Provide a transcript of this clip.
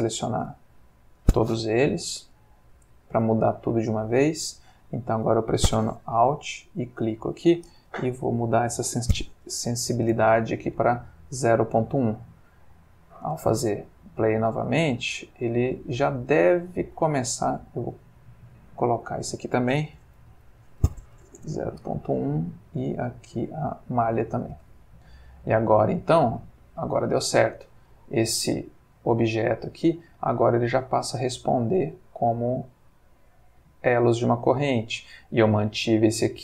selecionar todos eles para mudar tudo de uma vez. Então agora eu pressiono Alt e clico aqui e vou mudar essa sensibilidade aqui para 0.1. Ao fazer play novamente, ele já deve começar. Eu vou colocar isso aqui também, 0.1, e aqui a malha também. E agora então, agora deu certo. Esse objeto aqui, agora ele já passa a responder como elos de uma corrente. E eu mantive esse aqui